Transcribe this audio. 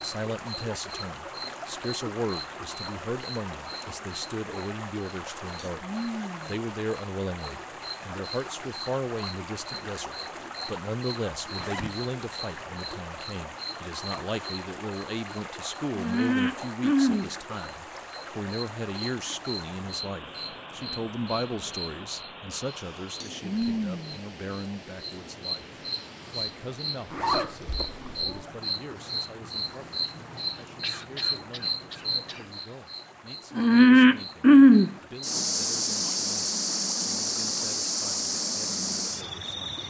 silent and taciturn. Scarce a word was to be heard among them as they stood awaiting the orders to embark. They were there unwillingly, and their hearts were far away in the distant desert, but none the less would they be willing to fight when the time came. It is not likely that little Abe went to school more than a few weeks at this time, for he never had a year's schooling in his life. She told them Bible stories, and such others as she had picked up in her barren backwoods life. "Why, Cousin Malchus," said he, "it is but a year since I was in Carthage. I should scarce have known you, so much have you grown." Nate's head was winking. Billy, better than she knew, she would have been satisfied with a cat and mouse for her son.